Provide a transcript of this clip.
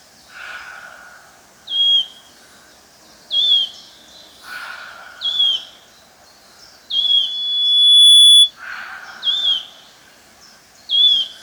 (no speech)